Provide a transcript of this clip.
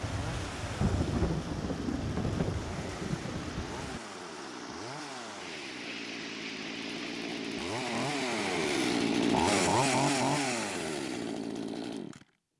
(no speech)